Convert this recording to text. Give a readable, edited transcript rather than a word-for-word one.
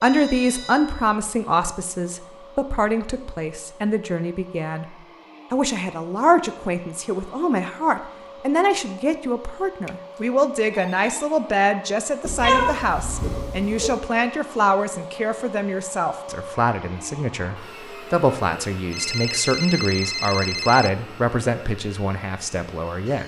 Under these unpromising auspices, the parting took place and the journey began. I wish I had a large acquaintance here with all my heart, and then I should get you a partner. We will dig a nice little bed just at the side of the house, and you shall plant your flowers and care for them yourself. Are flatted in the signature. Double flats are used to make certain degrees already flatted represent pitches 1/2 step lower yet.